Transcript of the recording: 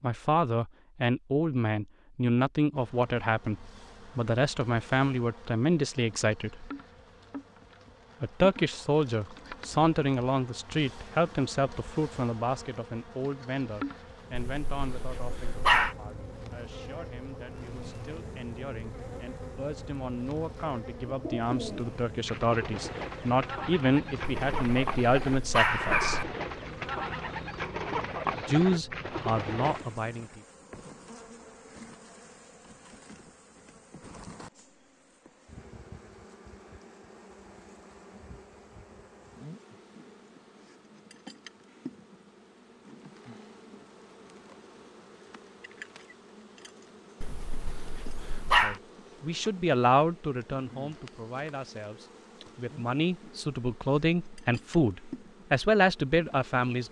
My father, an old man, knew nothing of what had happened, but the rest of my family were tremendously excited. A Turkish soldier sauntering along the street helped himself to fruit from the basket of an old vendor and went on without offering to take part. I assured him that we were still enduring and urged him on no account to give up the arms to the Turkish authorities, not even if we had to make the ultimate sacrifice. Jews are law-abiding people. We should be allowed to return home to provide ourselves with money, suitable clothing, and food, as well as to bid our families